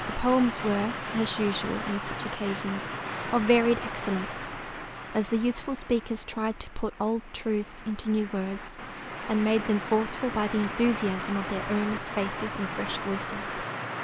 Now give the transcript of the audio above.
The poems were, as usual on such occasions, of varied excellence, as the youthful speakers tried to put old truths into new words, and made them forceful by the enthusiasm of their earnest faces and fresh voices.